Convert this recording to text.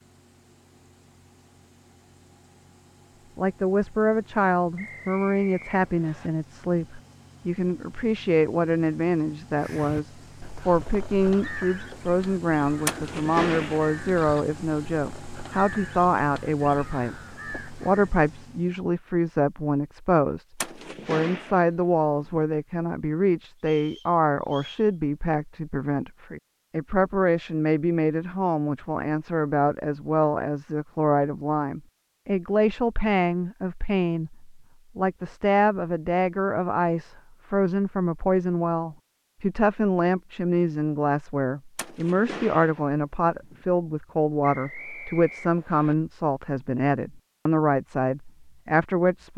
Like the whisper of a child murmuring its happiness in its sleep. You can appreciate what an advantage that was, for picking through frozen ground with the thermometer below zero is no joke. How to thaw out a water pipe. Water pipes usually freeze up when exposed, for inside the walls where they cannot be reached, they are or should be packed to prevent freezing. A preparation may be made at home which will answer about as well as the chloride of lime. A glacial pang of pain, like the stab of a dagger of ice frozen from a poison well. To toughen lamp chimneys and glassware, immerse the article in a pot filled with cold water, to which some common salt has been added, on the right side, after which